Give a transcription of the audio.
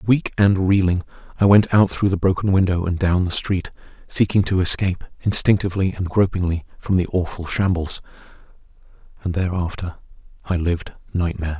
Weak and reeling, I went out through the broken window and down the street, seeking to escape, instinctively and gropingly, from the awful shambles. And thereafter I lived nightmare.